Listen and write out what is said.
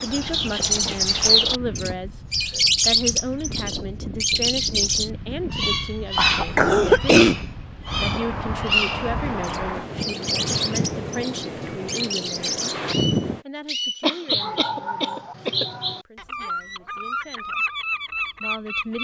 The Duke of Buckingham told Olivarez that his own attachment to the Spanish nation and to the King of Spain was such that he would contribute to every measure to cement the friendship between England and Italy, and that his peculiar ambition would end at the time of the Prince's marriage with the Infanta, while the timidity